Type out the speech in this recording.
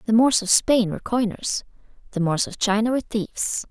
The Moors of Spain were coiners. The Moors of China were thieves.